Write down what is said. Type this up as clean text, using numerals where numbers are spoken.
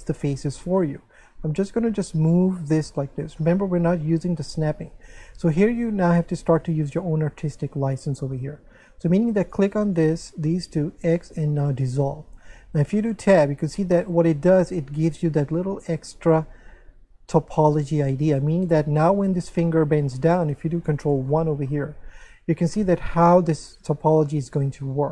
the faces for you. I'm just going to move this like this. Remember, we're not using the snapping. So here you now have to start to use your own artistic license over here. So meaning that click on this, these two, X, and now dissolve. Now if you do tab, you can see that what it does, it gives you that little extra topology idea, meaning that now when this finger bends down, if you do Control 1 over here, you can see that how this topology is going to work.